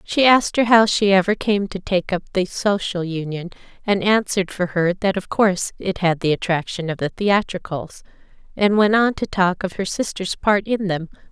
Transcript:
She asked her how she ever came to take up the social union, and answered for her that of course it had the attraction of the theatricals, and went on to talk of her sister's part in them,